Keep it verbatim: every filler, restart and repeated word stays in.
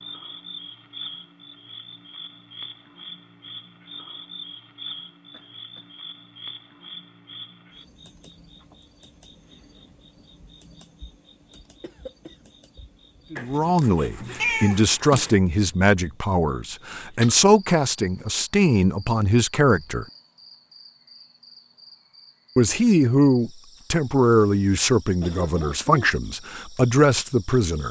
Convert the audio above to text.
Wrongly in distrusting his magic powers, and so casting a stain upon his character. It was he who, temporarily usurping the governor's functions, addressed the prisoner.